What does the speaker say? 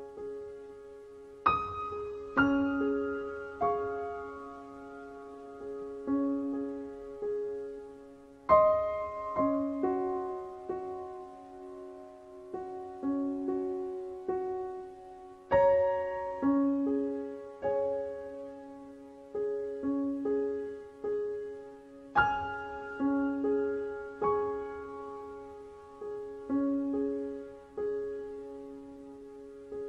(no speech)